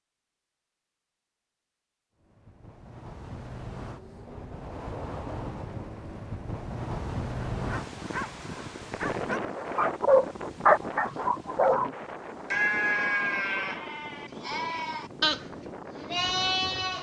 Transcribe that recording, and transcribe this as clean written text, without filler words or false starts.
(no speech)